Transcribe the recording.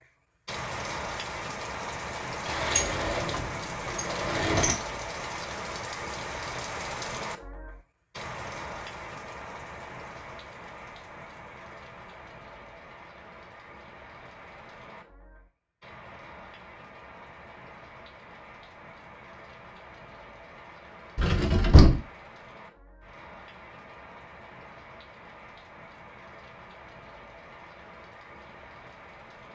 (no speech)